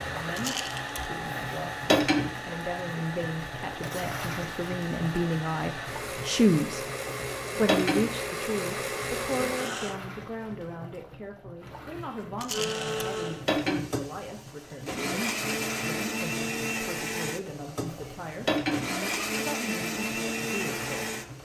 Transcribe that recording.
Catch a glance from her serene and beaming eye. Shoes. When we reached the tree, the coroner examined the ground around it carefully. We're not her bonfire, Goliath returned to him, and of attire.